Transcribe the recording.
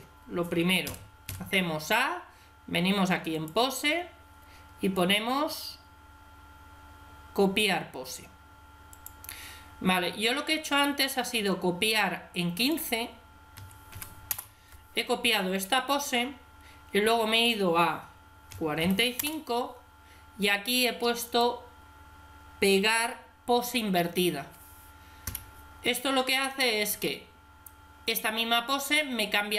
lo primero, hacemos A, venimos aquí en pose y ponemos copiar pose. Vale, yo lo que he hecho antes ha sido copiar en 15, he copiado esta pose y luego me he ido a 45 y aquí he puesto pegar pose invertida. Esto lo que hace es que esta misma pose me cambia